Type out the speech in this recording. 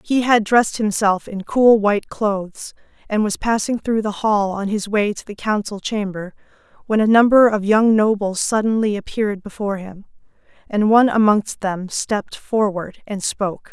He had dressed himself in cool white clothes, and was passing through the hall on his way to the council chamber, when a number of young nobles suddenly appeared before him, and one amongst them stepped forward and spoke.